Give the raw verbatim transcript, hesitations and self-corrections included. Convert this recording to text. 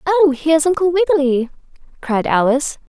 "Oh, here's Uncle Wiggily!" cried Alice.